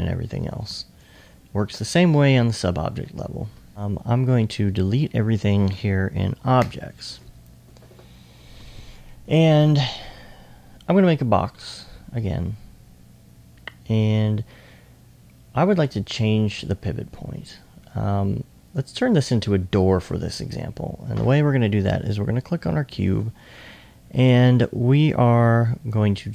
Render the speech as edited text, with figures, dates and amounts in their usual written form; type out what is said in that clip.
and everything else. Works the same way on the sub-object level. I'm going to delete everything here in objects. And I'm going to make a box again. And I would like to change the pivot point. Let's turn this into a door for this example. And the way we're going to do that is we're going to click on our cube, and we are going to